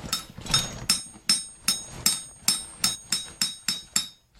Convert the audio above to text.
(no speech)